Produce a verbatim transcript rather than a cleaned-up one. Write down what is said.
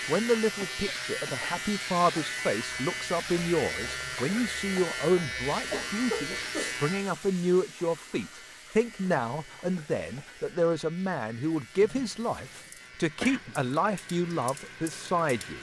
When the little picture of a happy father's face looks up in yours, when you see your own bright beauty springing up anew at your feet, think now and then that there is a man who would give his life to keep a life you love beside you.